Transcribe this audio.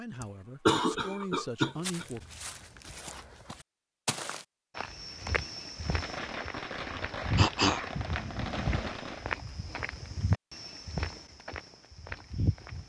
However, scorning such unequal.